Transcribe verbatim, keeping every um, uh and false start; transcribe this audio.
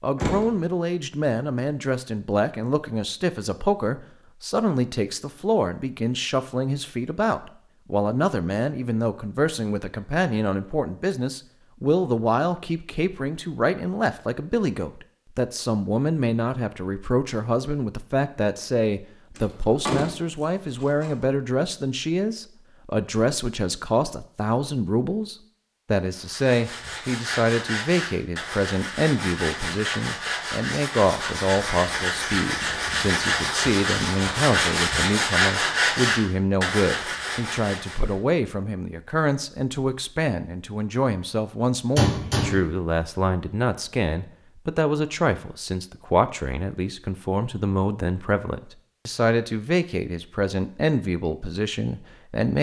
A grown middle-aged man, a man dressed in black and looking as stiff as a poker, suddenly takes the floor and begins shuffling his feet about, while another man, even though conversing with a companion on important business, will the while keep capering to right and left like a billy-goat, that some woman may not have to reproach her husband with the fact that, say, the postmaster's wife is wearing a better dress than she is, a dress which has cost a thousand rubles. That is to say, he decided to vacate his present enviable position and make off with all possible speed, since he could see that an encounter with the newcomer would do him no good. He tried to put away from him the occurrence and to expand and to enjoy himself once more. True, the last line did not scan, but that was a trifle, since the quatrain at least conformed to the mode then prevalent. He decided to vacate his present enviable position and make